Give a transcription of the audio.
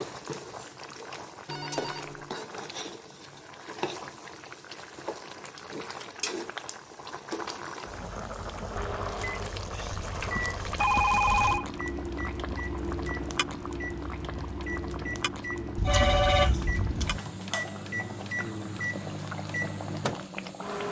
(no speech)